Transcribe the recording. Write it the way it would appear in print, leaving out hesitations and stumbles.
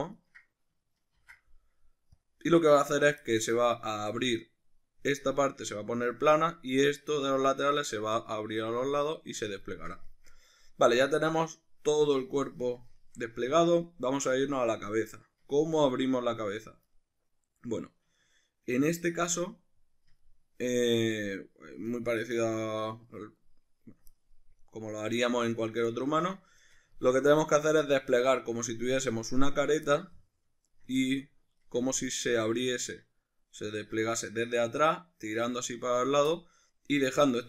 Y lo que va a hacer es que se va a abrir esta parte, se va a poner plana y esto de los laterales se va a abrir a los lados y se desplegará. Vale, ya tenemos todo el cuerpo desplegado. Vamos a irnos a la cabeza. ¿Cómo abrimos la cabeza? Bueno, en este caso, muy parecido a como lo haríamos en cualquier otro humano, lo que tenemos que hacer es desplegar como si tuviésemos una careta y como si se abriese, se desplegase desde atrás, tirando así para el lado y dejando